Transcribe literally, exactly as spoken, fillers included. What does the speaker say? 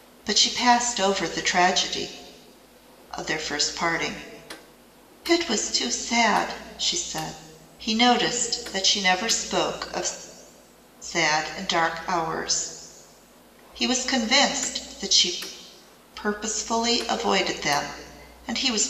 But she passed over the tragedy of their first parting. "It was too sad," she said. He noticed that she never spoke of sad and dark hours. He was convinced that she purposely avoided them, and he was